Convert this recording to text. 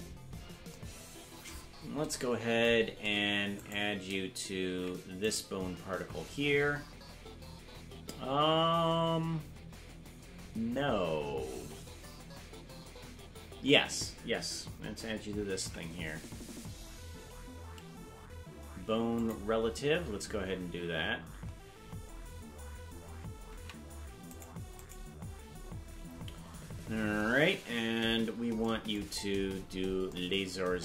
Let's go ahead and add you to this bone particle here. No. Yes. Let's add you to this thing here. Bone relative. Let's go ahead and do that. Alright, and we want you to do lasers